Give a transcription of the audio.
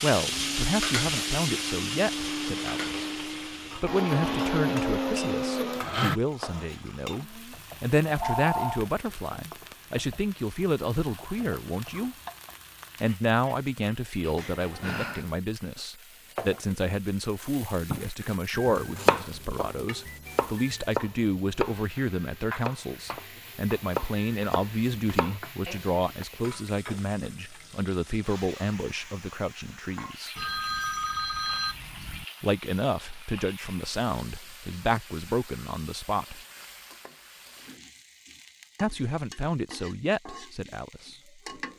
Well, perhaps you haven't found it so yet, said Alice. But when you have to turn into a chrysalis, you will someday, you know, and then after that into a butterfly, I should think you'll feel it a little queer, won't you? And now I began to feel that I was neglecting my business, that since I had been so foolhardy as to come ashore with these desperadoes, the least I could do was to overhear them at their councils, and that my plain and obvious duty was to draw as close as I could manage under the favorable ambush of the crouching trees. Like enough, to judge from the sound, his back was broken on the spot. Perhaps you haven't found it so yet, said Alice.